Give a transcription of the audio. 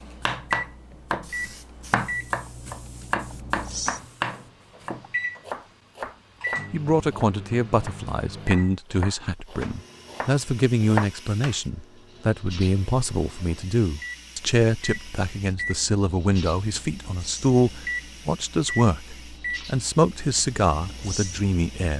He brought a quantity of butterflies pinned to his hat brim. As for giving you an explanation, that would be impossible for me to do. His chair tipped back against the sill of a window, his feet on a stool, watched us work, and smoked his cigar with a dreamy air.